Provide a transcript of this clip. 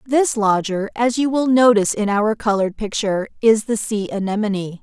This lodger, as you will notice in our colored picture, is the sea anemone.